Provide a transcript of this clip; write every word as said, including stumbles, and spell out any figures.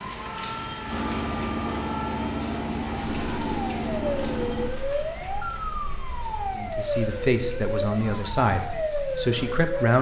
To see the face that was on the other side, so she crept round